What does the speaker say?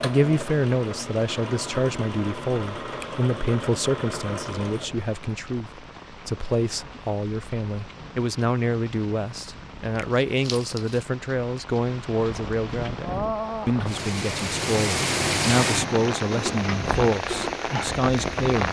I give you fair notice that I shall discharge my duty fully, in the painful circumstances in which you have contrived to place all your family. It was now nearly due west, and at right angles to the different trails going towards the Rio Grande. The wind has been getting squally. Now the squalls are lessening in force. The sky is clearing.